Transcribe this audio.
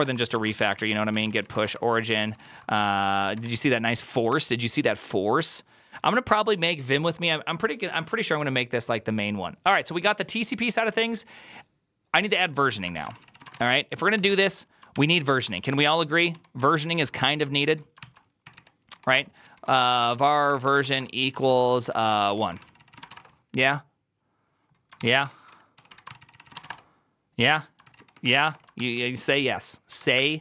than just a refactor, you know what I mean? Get push, origin. Did you see that nice force? Did you see that force? I'm gonna probably make Vim with me. I'm pretty sure I'm gonna make this like the main one. All right, so we got the TCP side of things. I need to add versioning now. All right, if we're gonna do this, we need versioning. Can we all agree? Versioning is kind of needed, right? Var version equals 1. Yeah? Yeah? Yeah? Yeah? You say yes. Say